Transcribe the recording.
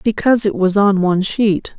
because it was on one sheet.